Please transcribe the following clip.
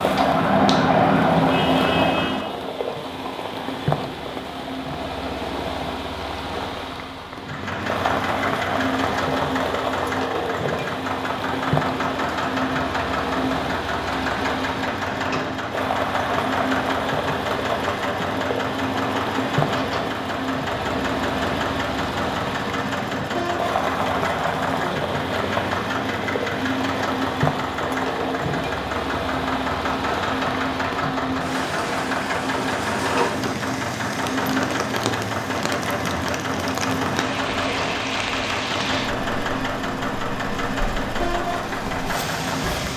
(no speech)